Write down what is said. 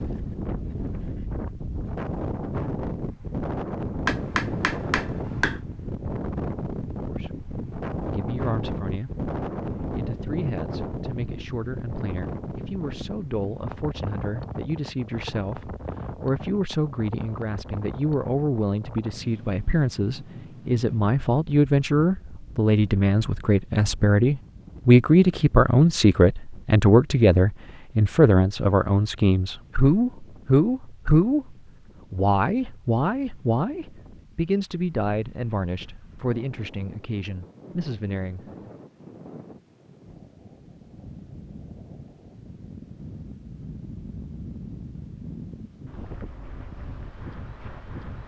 Give me your arms in front of you. Into 3 heads to make it shorter and plainer. If you were so dull a fortune hunter that you deceived yourself, or if you were so greedy and grasping that you were overwilling to be deceived by appearances, is it my fault, you adventurer? The lady demands with great asperity. We agree to keep our own secret and to work together in furtherance of our own schemes. Who? Why? Begins to be dyed and varnished for the interesting occasion. Mrs. Veneering.